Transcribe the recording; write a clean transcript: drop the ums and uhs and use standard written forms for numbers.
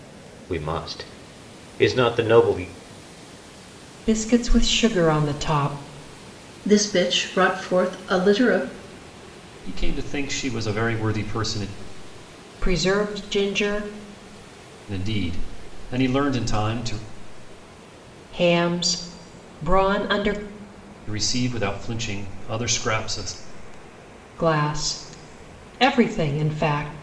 We must. Is not the noble... Biscuits with sugar on the top. This bitch brought forth a litter of... He came to think she was a very worthy person. Preserved ginger. Indeed. And he learned in time to... Hams. Brawn under... To receive without flinching other scraps of... Glass. Everything, in fact.